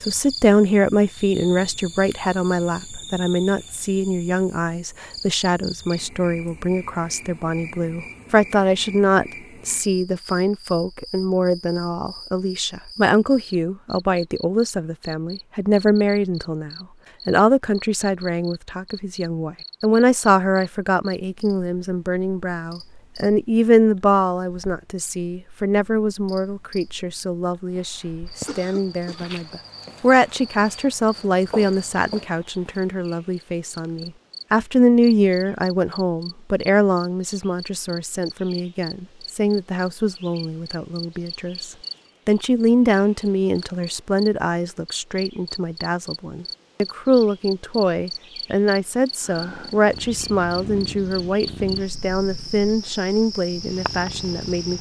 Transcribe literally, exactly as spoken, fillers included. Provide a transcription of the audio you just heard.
So sit down here at my feet and rest your bright head on my lap, that I may not see in your young eyes the shadows my story will bring across their bonny blue. For I thought I should not see the fine folk, and more than all, Alicia. My Uncle Hugh, albeit the oldest of the family, had never married until now, and all the countryside rang with talk of his young wife. And when I saw her, I forgot my aching limbs and burning brow, and even the ball I was not to see, for never was mortal creature so lovely as she, standing there by my bed. Whereat she cast herself lithely on the satin couch and turned her lovely face on me. After the new year I went home, but ere long Missus Montresor sent for me again, saying that the house was lonely without little Beatrice. Then she leaned down to me until her splendid eyes looked straight into my dazzled one. A cruel-looking toy, and I said so, whereat she smiled and drew her white fingers down the thin, shining blade in a fashion that made me